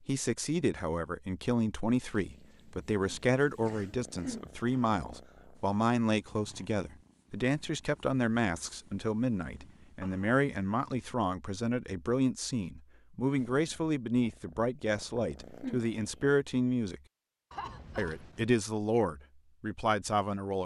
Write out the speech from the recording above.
He succeeded, however, in killing 23, but they were scattered over a distance of 3 miles, while mine lay close together. The dancers kept on their masks until midnight, and the merry and motley throng presented a brilliant scene, moving gracefully beneath the bright gas light to the inspiriting music. "Pirate, it is the Lord," replied Savonarola